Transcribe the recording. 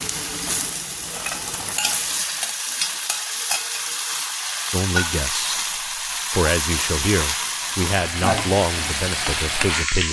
Only guess, for as you shall hear, we had not long the benefit of his opinion.